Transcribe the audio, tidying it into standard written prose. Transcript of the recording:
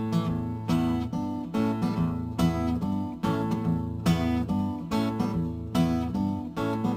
(no speech)